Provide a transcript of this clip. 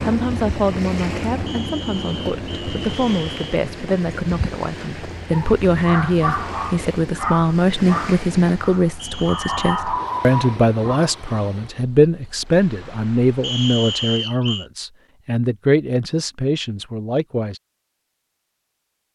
Sometimes I fold them on my cab and sometimes on foot, but the former was the best, but then they could not get away from it. "Then put your hand here," he said with a smile, motioning with his manacled wrists towards his chest. Granted by the last Parliament had been expended on naval and military armaments, and that great anticipations were likewise